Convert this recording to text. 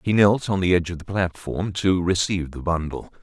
He knelt on the edge of the platform to receive the bundle.